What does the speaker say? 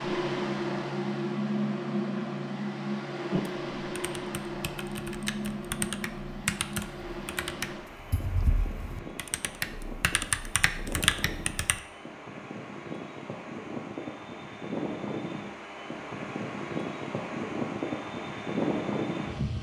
(no speech)